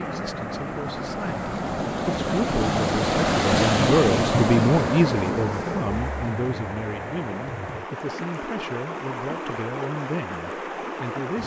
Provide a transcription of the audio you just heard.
Existence of their society. The scruples of respectable young girls could be more easily overcome than those of married women if the same pressure were brought to bear on them, and for this